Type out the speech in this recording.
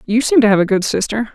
You seem to have a good sister.